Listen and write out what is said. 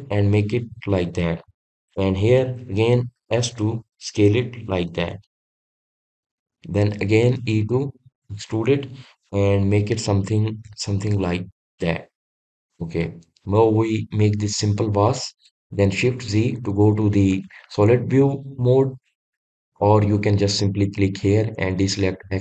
and make it like that. And here again S2, scale it like that. Then again E2, extrude it and make it something like that. Okay. Now we make this simple vase. Then Shift Z to go to the solid view mode, or you can just simply click here and deselect